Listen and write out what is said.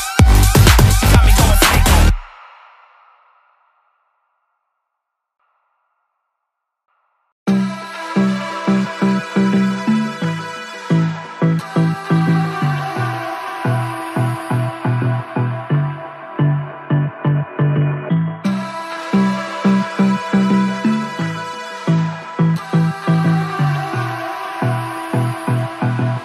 (no speech)